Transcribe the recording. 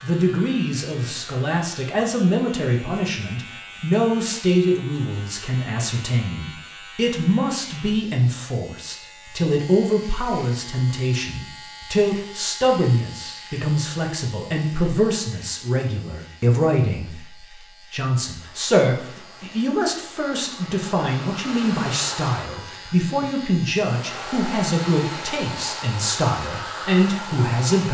The decrees of Scholastic, as a military punishment, no stated rules can ascertain. It must be enforced, till it overpowers temptation, till stubbornness becomes flexible and perverseness regular. Of writing. Johnson. Sir, you must first define what you mean by style, before you can judge who has a good taste in style, and who has a